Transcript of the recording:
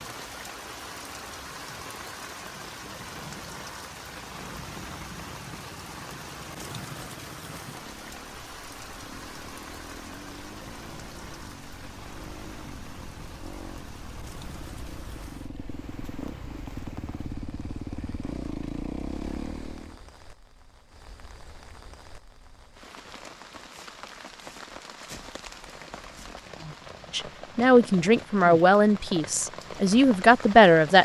Now we can drink from our well in peace, as you have got the better of that